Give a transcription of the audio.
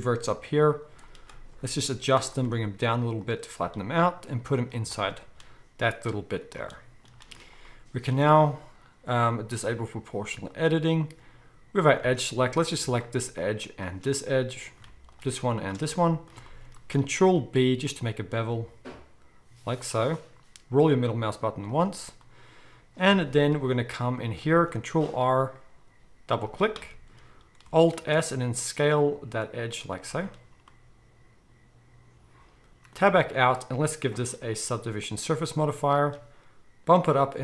inverts up here. Let's just adjust them, bring them down a little bit to flatten them out and put them inside that little bit there. We can now disable proportional editing. With our edge select, let's just select this edge, this one and this one. Control B just to make a bevel, like so. Roll your middle mouse button once. And then we're going to come in here, Control R, double click, Alt S, and then scale that edge like so. Tab back out, and let's give this a subdivision surface modifier. Bump it up